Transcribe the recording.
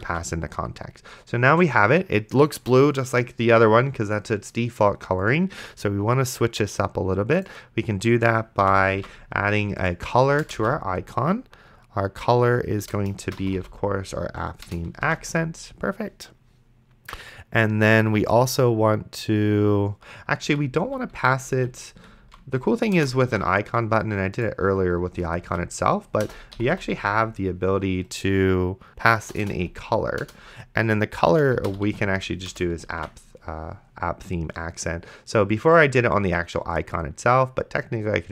pass into context. So now we have it. It looks blue just like the other one because that's its default coloring. So we want to switch this up a little bit. We can do that by adding a color to our icon. Our color is going to be, of course, our app theme accent. Perfect. And then we also want to, actually we don't want to pass it. The cool thing is with an icon button, and I did it earlier with the icon itself, but you actually have the ability to pass in a color. And then the color we can actually just do is app theme accent. So before I did it on the actual icon itself, but technically I could